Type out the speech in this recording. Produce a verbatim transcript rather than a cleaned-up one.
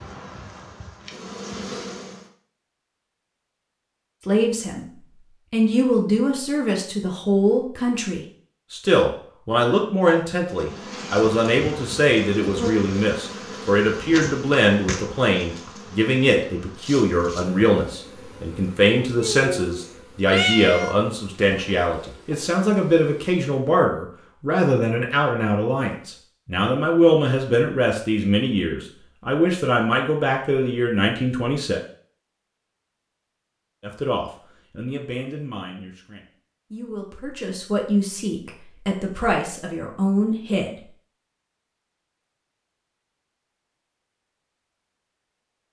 Slaves him, and you will do a service to the whole country. Still, when I looked more intently, I was unable to say that it was really mist, for it appeared to blend with the plain, giving it a peculiar unrealness, and conveying to the senses the idea of unsubstantiality. It sounds like a bit of occasional barter, rather than an out-and-out alliance. Now that my Wilma has been at rest these many years, I wish that I might go back to the year nineteen twenty-six. Left it off in the abandoned mine near Scranton. You will purchase what you seek at the price of your own head.